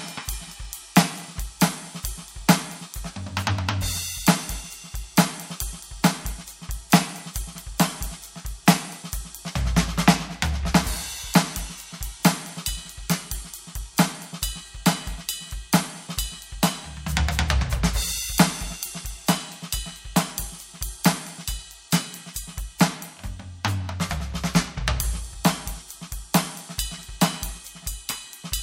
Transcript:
(no speech)